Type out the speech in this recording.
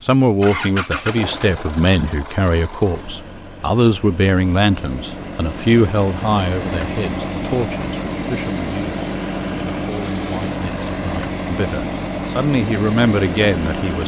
Some were walking with the heavy step of men who carry a corpse. Others were bearing lanterns, and a few held high over their heads the torches which fishermen use to haul in white nets at night. Bitter. Suddenly he remembered again that he was